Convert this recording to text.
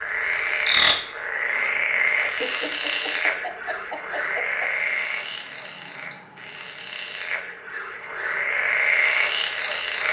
(no speech)